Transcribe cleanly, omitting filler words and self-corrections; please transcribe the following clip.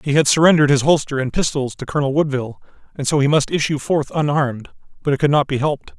He had surrendered his holster and pistols to Colonel Woodville, and so he must issue forth unarmed, but it could not be helped.